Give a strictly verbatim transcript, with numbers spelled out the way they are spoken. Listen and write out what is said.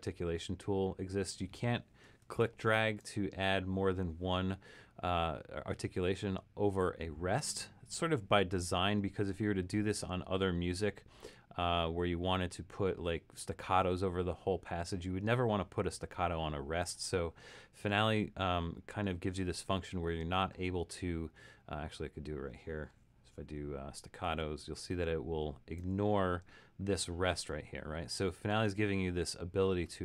articulation tool exists. You can't click drag to add more than one uh, articulation over a rest. It's sort of by design, because if you were to do this on other music uh, where you wanted to put like staccatos over the whole passage, you would never want to put a staccato on a rest. So Finale um, kind of gives you this function where you're not able to, uh, actually I could do it right here. If I do uh, staccatos, you'll see that it will ignore this rest right here, right? So Finale is giving you this ability to